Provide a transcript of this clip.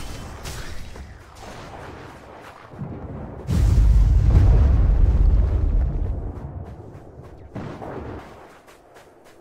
(no speech)